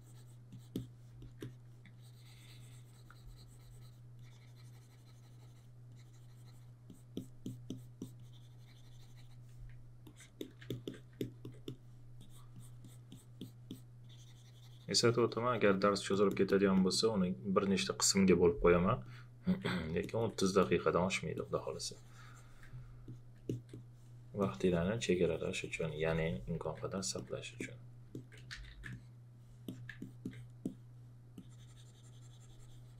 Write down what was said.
Eslatib o'taman, agar dars cho'zilib ketadigan bo'lsa, uni bir nechta qismga bo'lib qo'yaman. Lekin 30 daqiqadan oshmaydi, xudo xolasa. Vaqtingizni chegaralash uchun, ya'ni imkon qadar saqlash uchun.